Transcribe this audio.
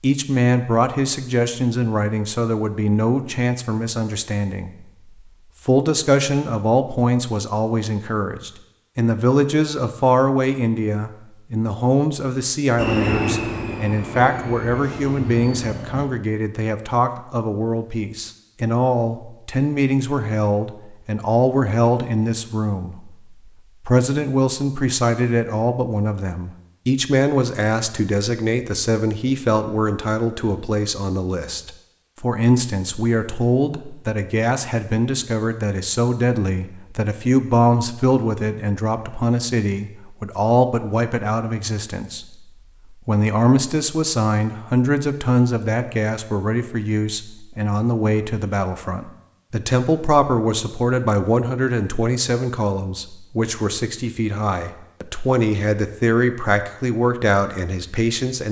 Each man brought his suggestions in writing so there would be no chance for misunderstanding. Full discussion of all points was always encouraged. In the villages of faraway India, in the homes of the Sea Islanders, and in fact wherever human beings have congregated they have talked of a world peace. In all, 10 meetings were held, and all were held in this room. President Wilson presided at all but one of them. Each man was asked to designate the 7 he felt were entitled to a place on the list. For instance, we are told that a gas had been discovered that is so deadly that a few bombs filled with it and dropped upon a city would all but wipe it out of existence. When the armistice was signed, hundreds of tons of that gas were ready for use and on the way to the battlefront. The temple proper was supported by 127 columns, which were 60 feet high. 20 had the theory practically worked out, and his patience and